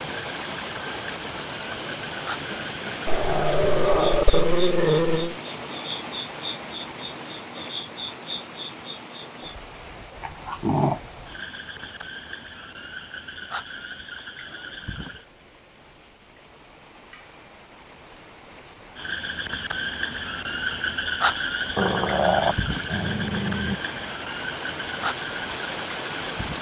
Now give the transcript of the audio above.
(no speech)